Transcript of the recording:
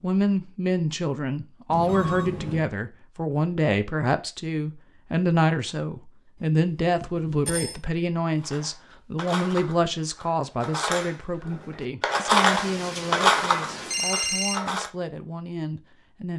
Women, men, children, all were herded together for one day, perhaps 2, and a night or so, and then death would obliterate the petty annoyances, the womanly blushes caused by the sordid propinquity, the sanity and overloaded face, all torn and split at one end, and then